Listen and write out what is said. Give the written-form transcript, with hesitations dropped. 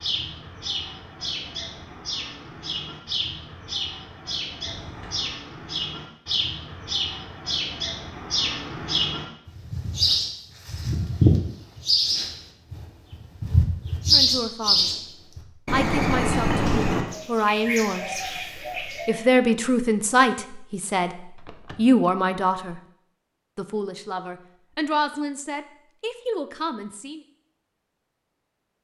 Turn to her father. I give myself to you, for I am yours. If there be truth in sight, he said, you are my daughter. The foolish lover. And Rosalind said, if you will come and see me.